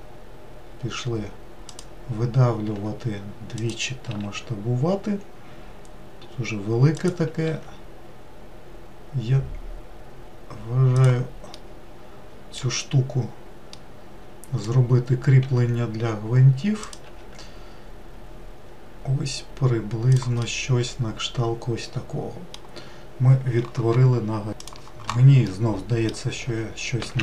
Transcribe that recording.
пішли видавлювати двічі та масштабувати. Тут уже велике таке, я вважаю, цю штуку зробити кріплення для гвинтів. Ось приблизно щось на кшталт ось такого. Ми відтворили на... Мені знов здається, що я щось не